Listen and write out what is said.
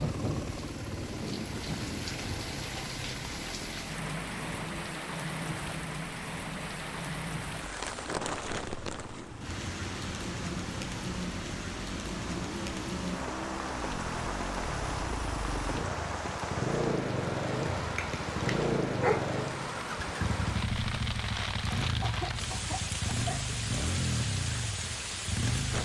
(no speech)